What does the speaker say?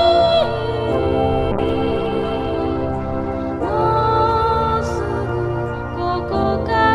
(no speech)